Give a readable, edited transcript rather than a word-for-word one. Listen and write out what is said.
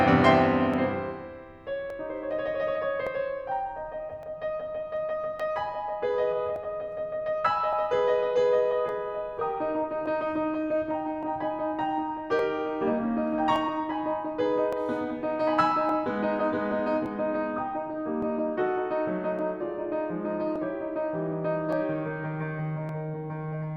(no speech)